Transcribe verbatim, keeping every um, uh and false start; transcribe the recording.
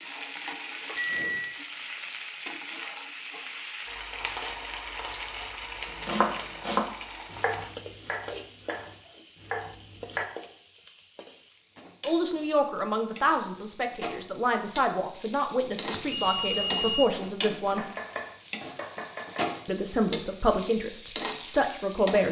Oldest New Yorker among the thousands of spectators that lined the sidewalks had not witnessed a street blockade of the proportions of this one. The assemblies of public interest. Such were Colbert's